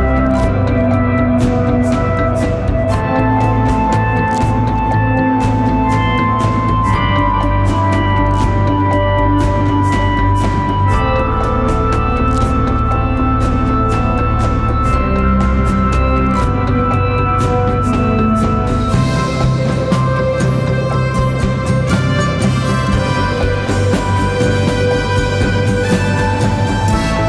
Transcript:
(no speech)